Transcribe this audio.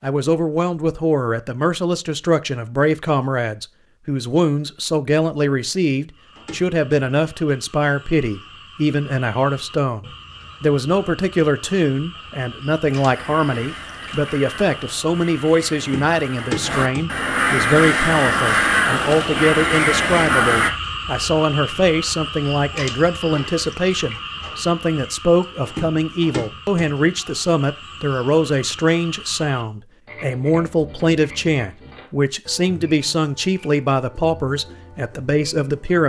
I was overwhelmed with horror at the merciless destruction of brave comrades, whose wounds, so gallantly received, should have been enough to inspire pity, even in a heart of stone. There was no particular tune, and nothing like harmony, but the effect of so many voices uniting in this strain was very powerful and altogether indescribable. I saw in her face something like a dreadful anticipation, something that spoke of coming evil. When Johann reached the summit, there arose a strange sound, a mournful plaintive chant, which seemed to be sung chiefly by the paupers at the base of the pyramid.